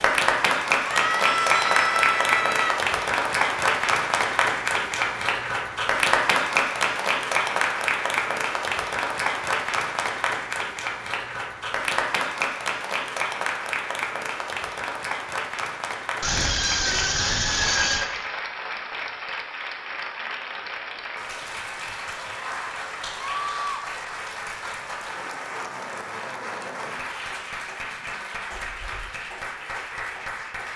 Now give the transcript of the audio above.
(no speech)